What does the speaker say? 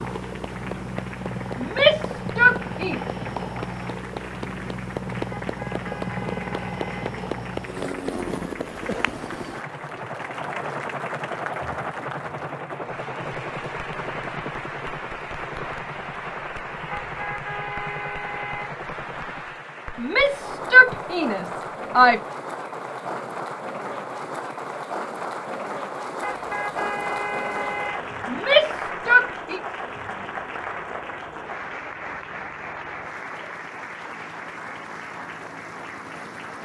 Mr. Peace. Mr. Penis,